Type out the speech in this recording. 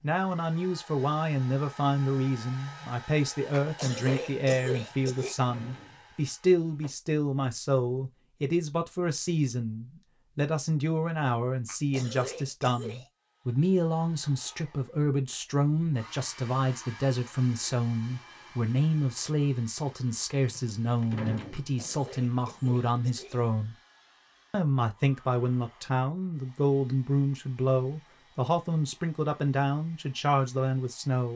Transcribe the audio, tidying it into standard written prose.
Now, when I muse for why and never find the reason, I pace the earth and drink the air and feel the sun. Be still, my soul, it is but for a season. Let us endure an hour and see injustice done. With me along some strip of herbage strown That just divides the desert from the sown, Where name of slave and sultan scarce is known, And pity Sultan Mahmud on his throne. I think by Wenlock town the golden broom should blow, The hawthorn sprinkled up and down Should charge the land with snow.